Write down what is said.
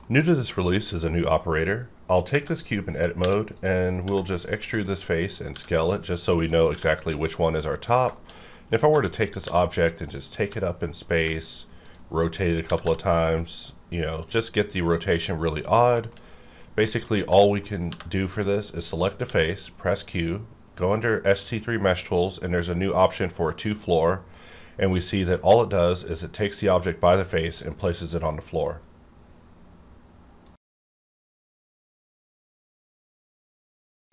New to this release is a new operator. I'll take this cube in edit mode and we'll just extrude this face and scale it just so we know exactly which one is our top. If I were to take this object and just take it up in space, rotate it a couple of times, just get the rotation really odd. Basically all we can do for this is select the face, press Q, go under ST3 Mesh Tools, and there's a new option for 2 floor, and we see that all it does is it takes the object by the face and places it on the floor.